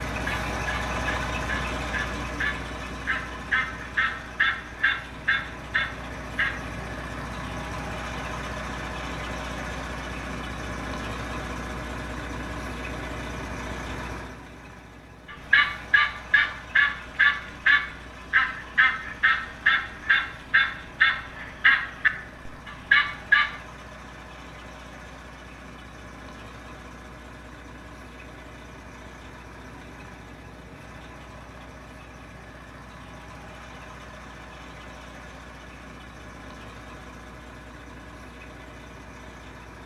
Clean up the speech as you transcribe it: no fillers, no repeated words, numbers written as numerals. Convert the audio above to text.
(no speech)